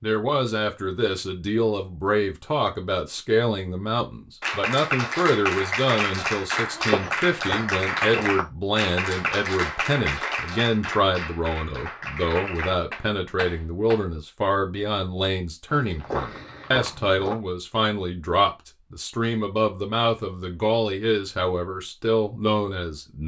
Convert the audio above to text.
There was after this a deal of brave talk about scaling the mountains, but nothing further was done until 1650, when Edward Bland and Edward Pennant again tried the Roanoke, though without penetrating the wilderness far beyond Lane's turning point. The last title was finally dropped. The stream above the mouth of the Gauley is, however, still known as